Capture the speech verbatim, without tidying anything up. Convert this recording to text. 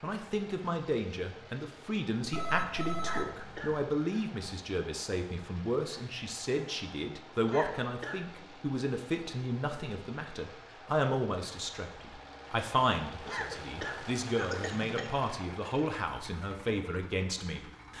When I think of my danger and the freedoms he actually took, though I believe Missus Jervis saved me from worse, and she said she did, though what can I think, who was in a fit and knew nothing of the matter? I am almost distracted. I find, says he, this girl has made a party of the whole house in her favour against me.